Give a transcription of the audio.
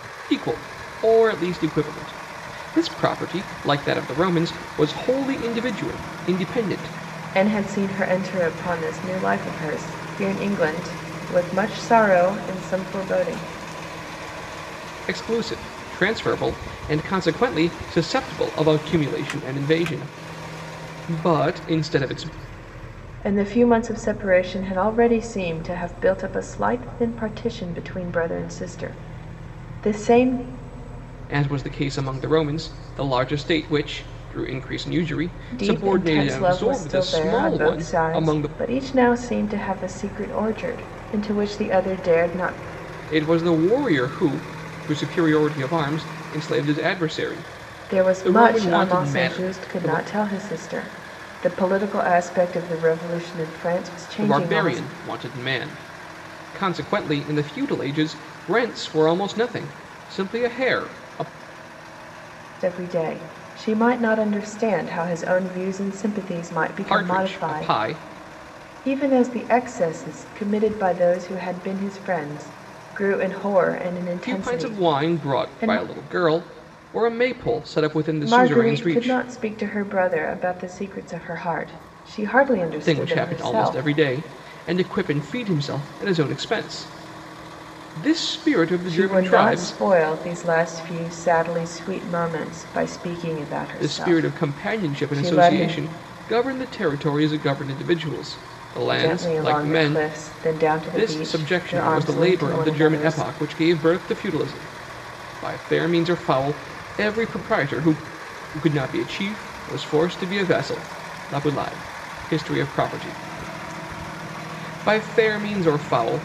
equal, or at least equivalent. This property, like that of the Romans, was wholly individual, independent. And had seen her enter upon this new life of hers, here in England, with much sorrow and some foreboding. Exclusive, transferable, and consequently susceptible of accumulation and invasion. But instead of its... And the few months of separation had already seemed to have built up a slight thin partition between brother and sister. This same... As was the case among the Romans, the large estate which, through increase in usury, subordinated and absorbed the small one among the... But each now seemed to have a secret orchard, into which the other dared not... It was the warrior who, through superiority of arms, enslaved his adversary. There was much Armand St-Just could not tell his sister. The political aspect of the revolution in France was changing. The barbarian wanted man. Consequently, in the feudal ages, rents were almost nothing, simply a hair. Every day. She might not understand how his own views and sympathies might become modified. Pie. Even as the excesses committed by those who had been his friends grew in horror and in intensity. 2 pints of wine brought by a little girl, or a maypole set up within the suzerain's reach. Marguerite could not speak to her brother about the secrets of her heart. She hardly understood them herself. Thing which happened almost every day, and equip and feed himself at his own expense. This spirit of the German tribes spoiled these last few sadly sweet moments by speaking about herself. The spirit of companionship and association governed the territory as it governed individuals. The lands, like men, cliffs, then down to the this beach, subjection was the labor of the German epoch which gave birth to feudalism. By fair means or foul, every proprietor who could not be a chief was forced to be a vassal. La Boulade, History of Property. By fair means or foul,